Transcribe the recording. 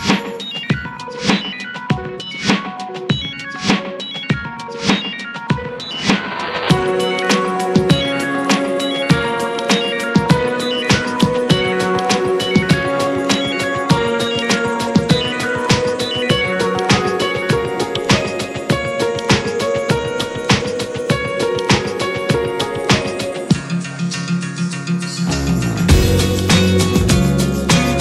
(no speech)